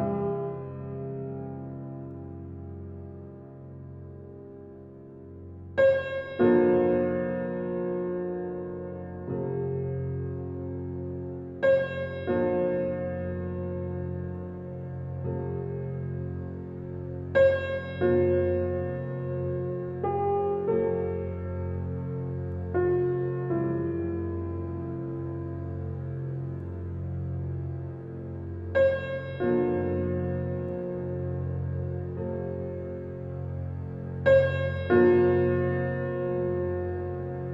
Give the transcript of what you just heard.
(no speech)